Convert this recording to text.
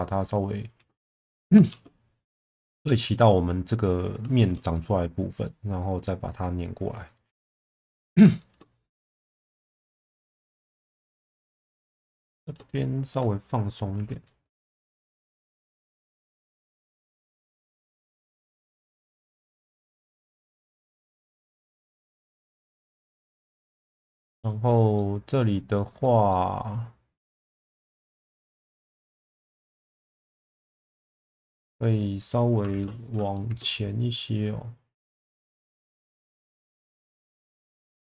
把它稍微对齐到我们这个面长出来的部分，然后再把它粘过来。这边稍微放松一点。然后这里的话，可以稍微往前一些哦。